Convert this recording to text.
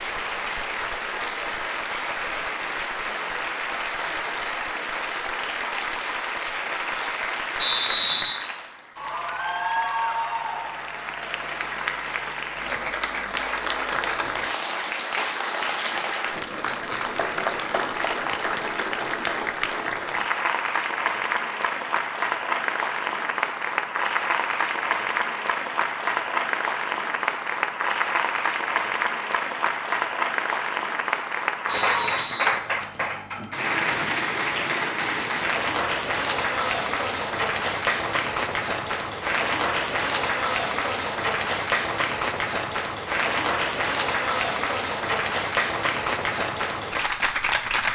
(no speech)